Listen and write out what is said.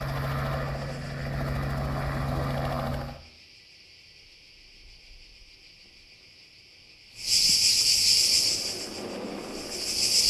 (no speech)